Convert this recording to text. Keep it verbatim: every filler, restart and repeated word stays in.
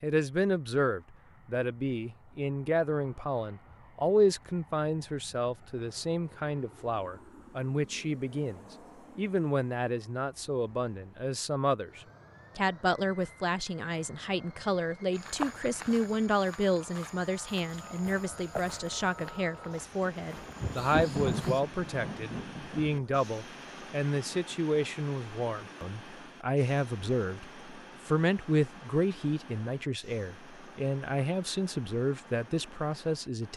It has been observed that a bee, in gathering pollen, always confines herself to the same kind of flower on which she begins, even when that is not so abundant as some others. Tad Butler, with flashing eyes and heightened color, laid two crisp new one dollar bills in his mother's hand and nervously brushed a shock of hair from his forehead. The hive was well protected, being double, and the situation was warm. I have observed ferment with great heat in nitrous air, and I have since observed that this process is a